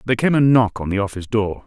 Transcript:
There came a knock on the office door.